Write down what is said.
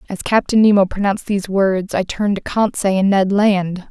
As Captain Nemo pronounced these words, I turned to Conseil and Ned Land.